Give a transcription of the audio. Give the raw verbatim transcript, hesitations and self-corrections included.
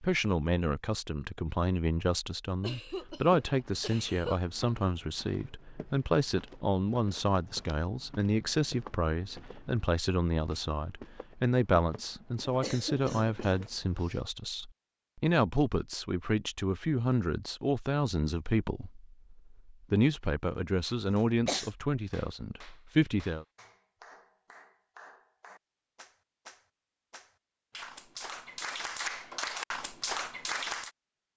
Professional men are accustomed to complain of injustice done them, but I take the censure I have sometimes received, and place it on one side the scales, and the excessive praise, and place it on the other side, and they balance, and so I consider I have had simple justice. In our pulpits we preach to a few hundreds or thousands of people. The newspaper addresses an audience of twenty thousand, fifty thousand.